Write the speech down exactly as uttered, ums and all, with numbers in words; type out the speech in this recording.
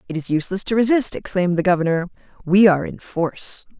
"It is useless to resist," exclaimed the governor. "We are in force."